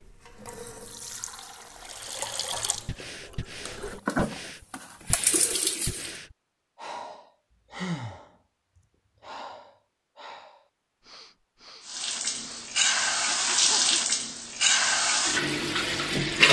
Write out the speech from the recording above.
(no speech)